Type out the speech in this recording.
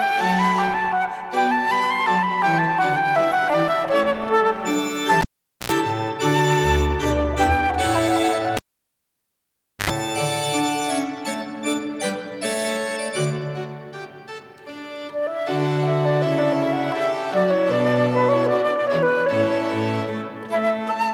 (no speech)